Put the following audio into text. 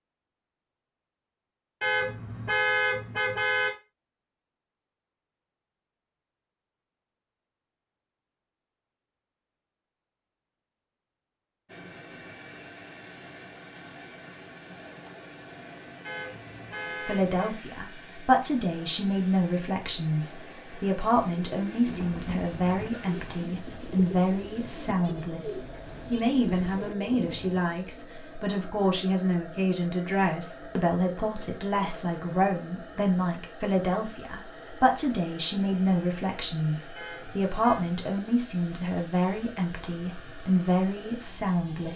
Philadelphia, but today she made no reflections. The apartment only seemed to her very empty and very soundless. You may even have a maid if she likes, but of course she has no occasion to dress. Isabel had thought it less like Rome than like Philadelphia, but today she made no reflections. The apartment only seemed to her very empty and very soundless.